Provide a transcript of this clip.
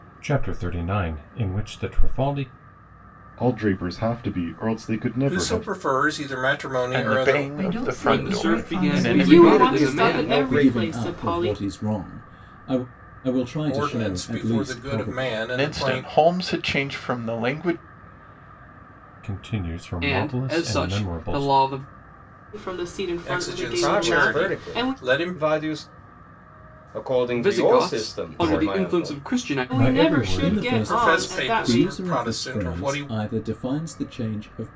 Chapter 39, in which the Trifaldi... All drapers have to be, or else they could never Whoso prefers either matrimony or other... And the bang of the front door. If you want to stop at every place of Polly... What is wrong. I will try to show at least the good of man and instant, Holmes had changed from the language... Continues from Nautilus and Memorables. The law of the... From the seat in front of the gate. Let him values... According to your system, under the influence of Christian activity, we never should get on at that Protestant of what he either defines the change of